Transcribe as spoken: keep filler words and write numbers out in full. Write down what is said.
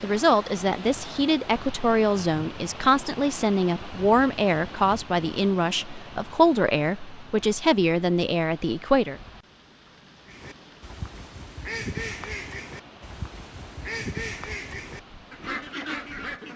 The result is that this heated equatorial zone is constantly sending up warm air caused by the inrush of colder air, which is heavier than the air at the equator.